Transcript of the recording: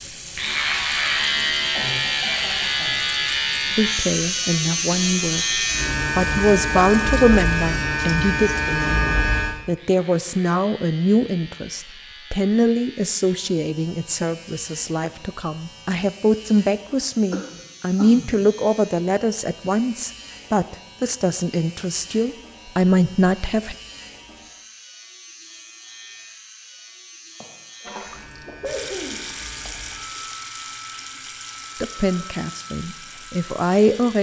We play in one word, but he was bound to remember, and he did remember, that there was now a new interest, tenderly associating itself with his life to come. I have brought them back with me. I mean to look over the letters at once, but this doesn't interest you. I might not have. The pen, Catherine. If I already